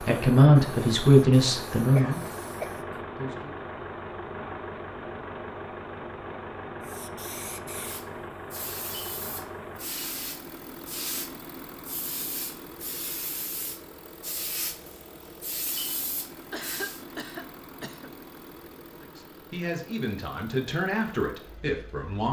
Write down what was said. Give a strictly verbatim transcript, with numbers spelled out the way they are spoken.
At command of his worthiness the Nobleman. He has even time to turn after it, if from long